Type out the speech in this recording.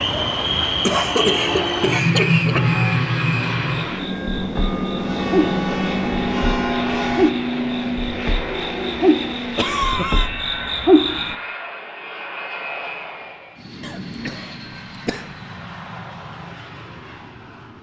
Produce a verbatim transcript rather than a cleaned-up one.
(no speech)